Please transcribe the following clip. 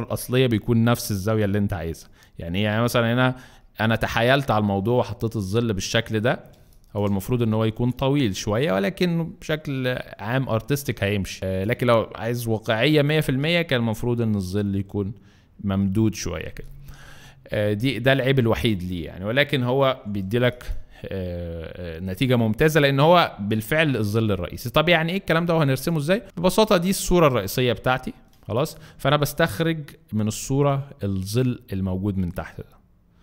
الاصليه بيكون نفس الزاويه اللي انت عايزها. يعني مثلا هنا انا تحايلت على الموضوع وحطيت الظل بالشكل ده، هو المفروض ان هو يكون طويل شويه ولكن بشكل عام ارتستيك هيمشي، لكن لو عايز واقعيه 100% كان المفروض ان الظل يكون ممدود شويه كده. ده العيب الوحيد ليه يعني، ولكن هو بيدي لك نتيجه ممتازه لان هو بالفعل الظل الرئيسي. طب يعني ايه الكلام ده وهنرسمه ازاي؟ ببساطه دي الصوره الرئيسيه بتاعتي خلاص، فانا بستخرج من الصوره الظل الموجود من تحت ده.